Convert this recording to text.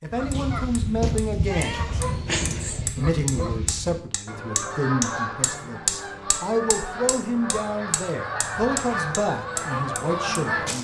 If anyone comes meddling again, emitting the words separately through a thin, compressed lips, I will throw him down there, Dólokhov's back on his white shirt.